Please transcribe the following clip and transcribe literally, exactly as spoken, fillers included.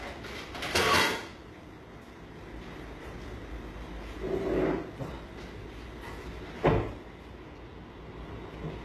(no speech)